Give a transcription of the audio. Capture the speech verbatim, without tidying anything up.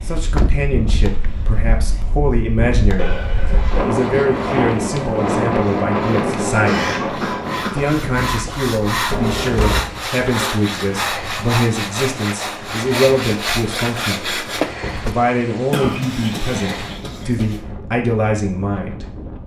Such companionship, perhaps wholly imaginary, is a very clear and simple example of ideal society. The unconscious hero, to be sure, happens to exist, but his existence is irrelevant to his function, provided only he be present to the idealizing mind.